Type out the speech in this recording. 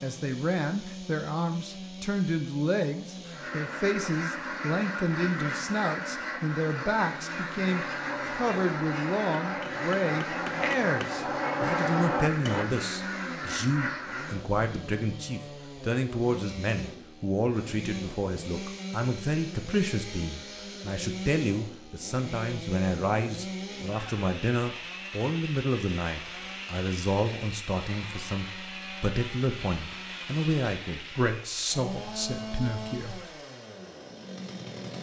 As they ran, their arms turned into legs, their faces lengthened into snouts, and their backs became covered with long gray hairs. "Why did you not tell me all this, Zhu?" inquired the brigand chief, turning towards his men, who all retreated before his look. "I am a very capricious being, and I should tell you that sometimes when I rise, or after my dinner, or in the middle of the night, I resolve on starting for some particular point, and away I go." "Great soul," said Pinocchio.